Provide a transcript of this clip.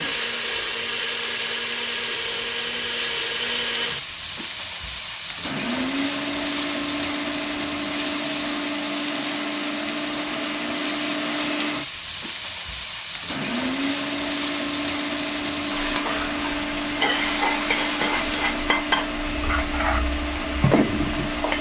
(no speech)